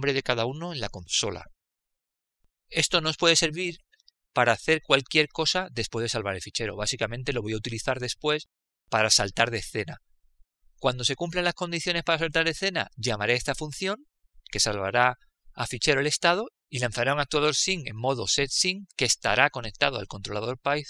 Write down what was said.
nombre de cada uno en la consola. Esto nos puede servir para hacer cualquier cosa después de salvar el fichero. Básicamente lo voy a utilizar después para saltar de escena. Cuando se cumplan las condiciones para saltar de escena, llamaré a esta función que salvará a fichero el estado y lanzará un actuador sync en modo setSync que estará conectado al controlador Python